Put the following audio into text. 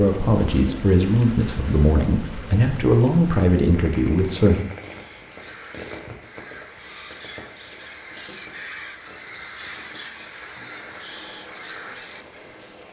apologies for his rudeness of the morning, and after a long private interview with Sir